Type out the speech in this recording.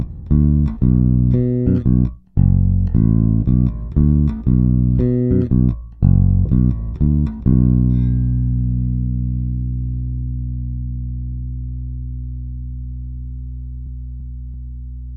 (no speech)